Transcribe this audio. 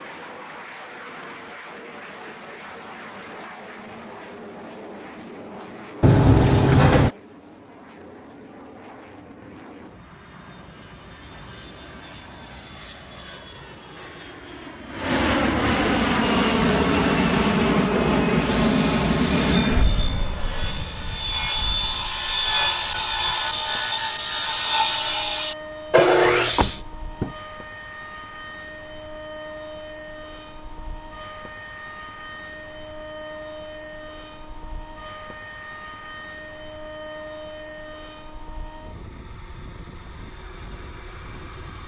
(no speech)